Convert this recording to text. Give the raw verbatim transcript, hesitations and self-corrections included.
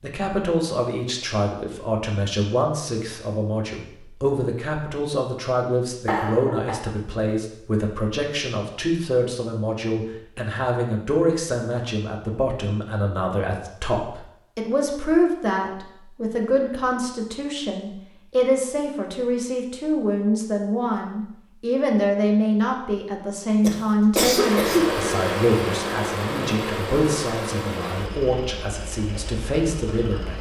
The capitals of each triglyph are to measure one-sixth of a module. Over the capitals of the triglyphs, the corona is to be placed with a projection of two-thirds of a module and having a Doric cymatium at the bottom and another at the top. It was proved that, with a good constitution, it is safer to receive two wounds than one, even though they may not be at the same time taken. Side rivers, as in Egypt on both sides of the Nile, ought, as it seems, to face the river bank.